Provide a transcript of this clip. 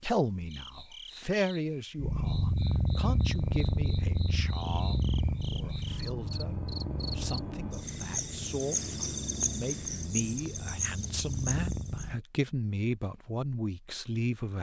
Tell me now, fairy as you are, can't you give me a charm or a philtre, or something of that sort, to make me a handsome man?" I had given me but 1 week's leave of